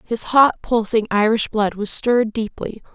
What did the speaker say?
His hot, pulsing Irish blood was stirred deeply,